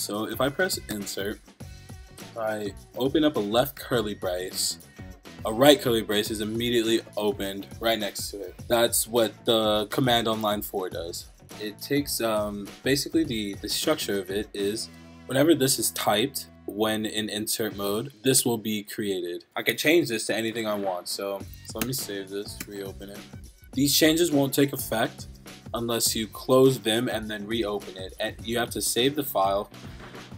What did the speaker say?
So if I press insert, I open up a left curly brace, a right curly brace is immediately opened right next to it. That's what the command on line 4 does. It takes, basically the structure of it is, whenever this is typed, when in insert mode, this will be created. I can change this to anything I want, so let me save this, reopen it. These changes won't take effect unless you close Vim and then reopen it. And you have to save the file,